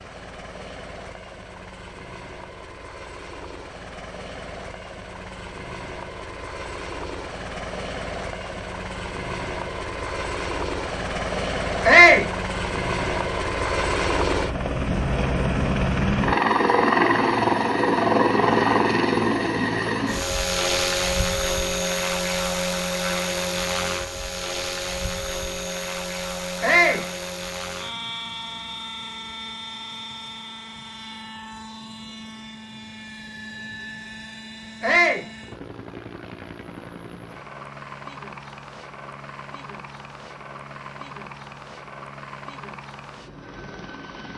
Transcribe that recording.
(no speech)